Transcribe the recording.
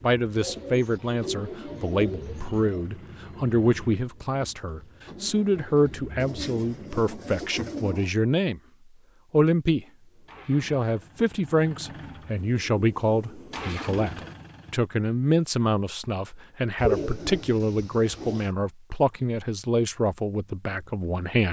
spite of this favored Lancer, the label prude, under which we have classed her, suited her to absolute perfection. What is your name? Olympie. You shall have 50 francs, and you shall be called Nicolette. He took an immense amount of snuff, and had a particularly graceful manner of plucking at his lace ruffle with the back of one hand.